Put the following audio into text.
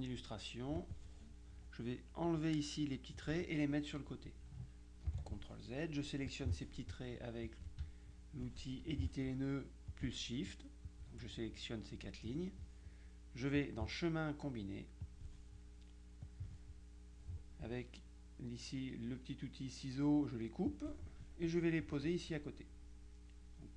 illustration. Je vais enlever ici les petits traits et les mettre sur le côté. CTRL Z, je sélectionne ces petits traits avec l'outil éditer les nœuds plus Shift. Donc je sélectionne ces 4 lignes. Je vais dans chemin combiné avec ici le petit outil ciseaux, je les coupe et je vais les poser ici à côté. Donc,